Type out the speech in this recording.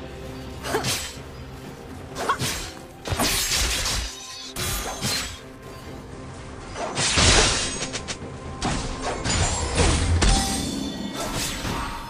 (no speech)